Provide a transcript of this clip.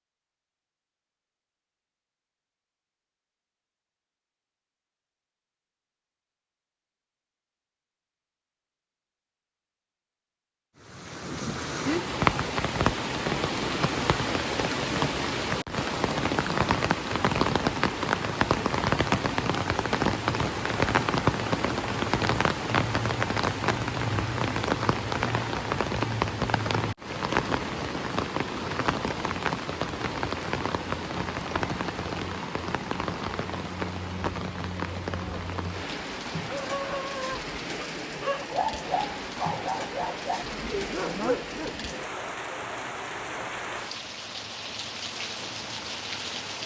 (no speech)